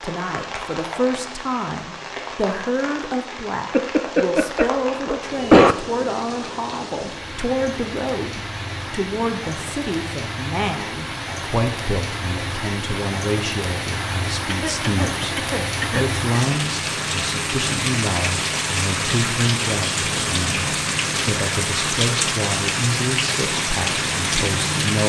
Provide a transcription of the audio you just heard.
Tonight, for the first time, the herd of black will spill over the trails toward our hovel, toward the road, toward the cities of man. White built on a 10-to-1 ratio of high-speed steamers. Both lines are sufficiently large and their tapering gradually so that the displaced water easily slips past and poses no